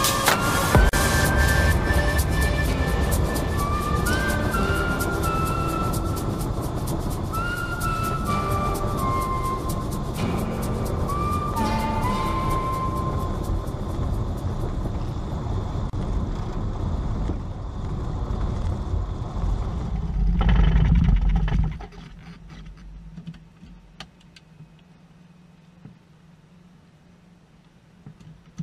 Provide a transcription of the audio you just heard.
(no speech)